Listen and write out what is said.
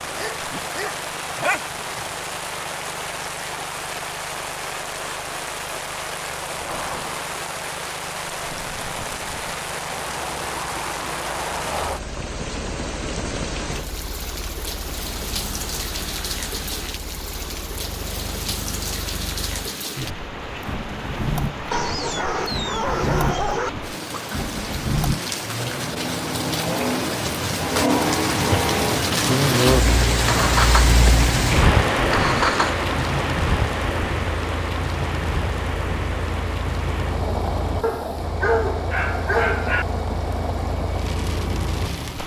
(no speech)